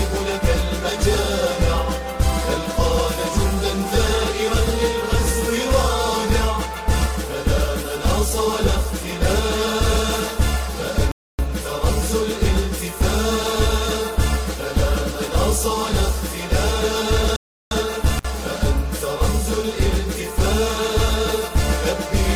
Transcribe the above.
(no speech)